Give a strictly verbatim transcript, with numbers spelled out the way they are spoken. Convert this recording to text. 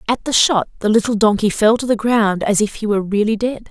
At the shot, the little donkey fell to the ground as if he were really dead.